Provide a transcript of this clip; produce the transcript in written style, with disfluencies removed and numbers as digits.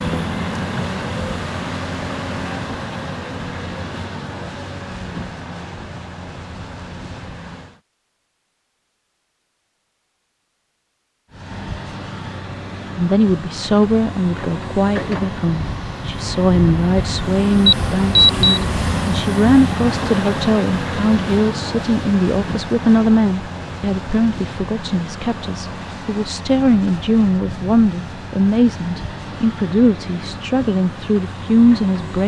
And then he would be sober and would go quietly back home. She saw him ride swaying down the street, and she ran across to the hotel and found Hale sitting in the office with another man. He had apparently forgotten his captors, who were staring at June with wonder, amazement, incredulity, struggling through the fumes in his brain.